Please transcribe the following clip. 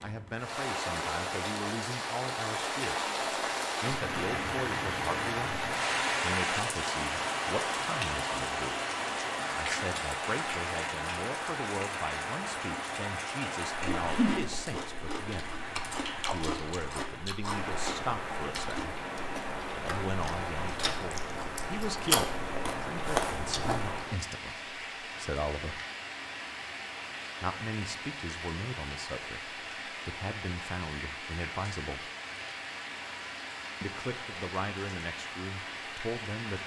I have been afraid sometimes that we were losing all our spirit. Ain't that the old poet was partly right? When they come to see what kindness will do. I said that Braithwaite had done more for the world by one speech than Jesus and all his saints put together. He was aware that the knitting needle stopped for a second, and went on again before. He was killed, and smiled instantly, said Oliver. Not many speeches were made on the subject. It had been found inadvisable. The click of the writer in the next room told them that